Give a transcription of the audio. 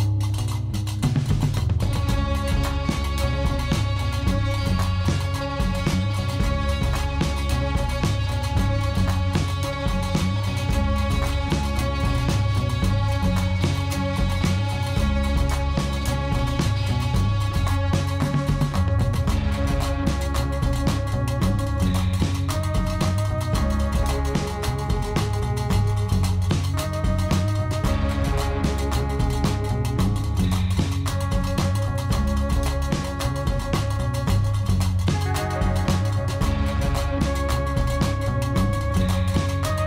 (no speech)